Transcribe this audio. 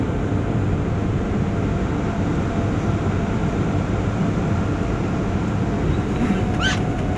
(no speech)